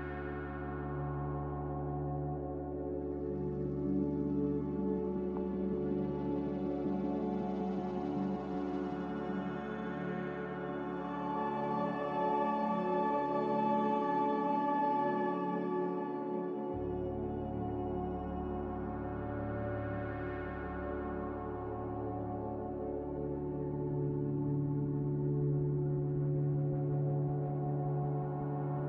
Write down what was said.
(no speech)